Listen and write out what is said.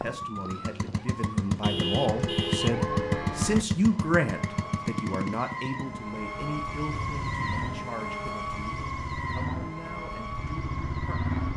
testimony had been given him by them all, said, "Since you grant that you are not able to lay any ill claim to my charge hitherto, come on now and do